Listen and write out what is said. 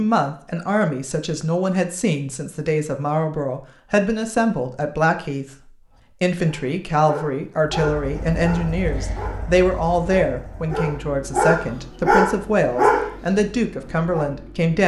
month, an army such as no one had seen since the days of Marlborough had been assembled at Blackheath. Infantry, cavalry, artillery, and engineers, they were all there when King George II, the Prince of Wales, and the Duke of Cumberland came down